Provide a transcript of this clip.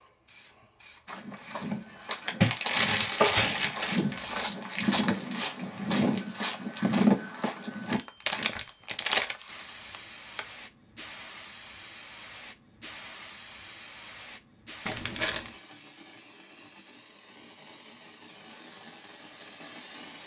(no speech)